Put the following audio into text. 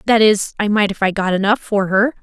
That is, I might if I got enough for her.